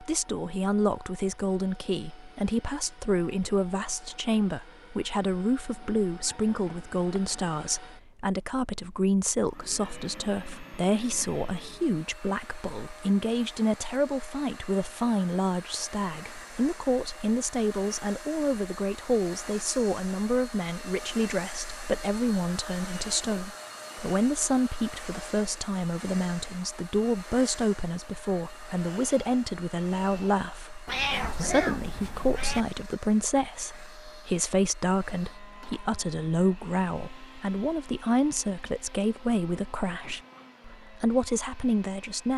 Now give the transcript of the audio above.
This door he unlocked with his golden key, and he passed through into a vast chamber, which had a roof of blue sprinkled with golden stars, and a carpet of green silk soft as turf. There he saw a huge black bull engaged in a terrible fight with a fine large stag. In the court, in the stables, and all over the great halls they saw a number of men richly dressed, but every one turned into stone. But when the sun peeped for the first time over the mountains, the door burst open as before, and the wizard entered with a loud laugh. Suddenly he caught sight of the princess. His face darkened, he uttered a low growl, and one of the iron circlets gave way with a crash. "And what is happening there just now?"